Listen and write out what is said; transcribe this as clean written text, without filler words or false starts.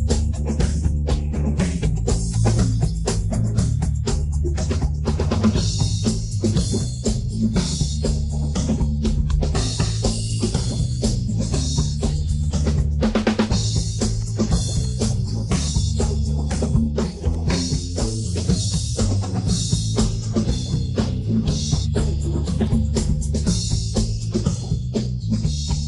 (no speech)